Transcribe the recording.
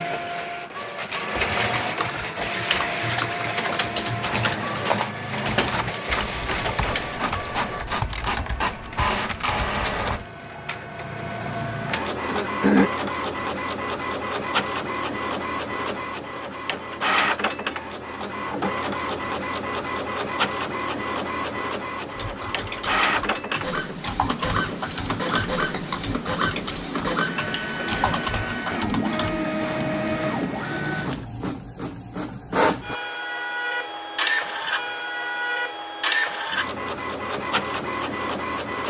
(no speech)